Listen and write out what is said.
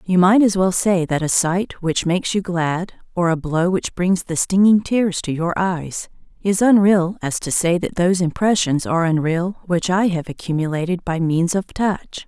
You might as well say that a sight which makes you glad, or a blow which brings the stinging tears to your eyes, is unreal as to say that those impressions are unreal which I have accumulated by means of touch.